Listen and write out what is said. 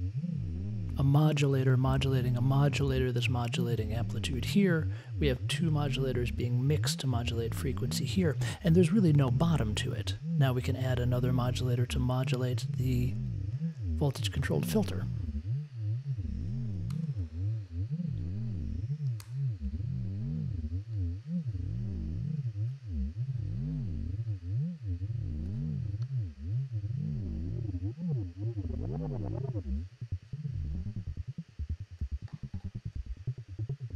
a modulator modulating a modulator that's modulating amplitude here. We have two modulators being mixed to modulate frequency here, and there's really no bottom to it. Now we can add another modulator to modulate the voltage-controlled filter.